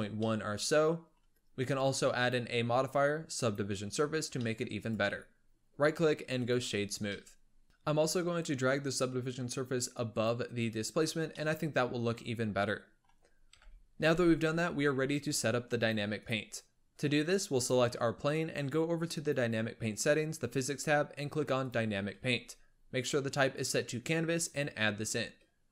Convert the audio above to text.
0.1 or so. We can also add in a modifier, subdivision surface, to make it even better. Right click and go shade smooth. I'm also going to drag the subdivision surface above the displacement, and I think that will look even better. Now that we've done that, we are ready to set up the dynamic paint. To do this, we'll select our plane and go over to the dynamic paint settings, the physics tab, and click on dynamic paint. Make sure the type is set to canvas and add this in.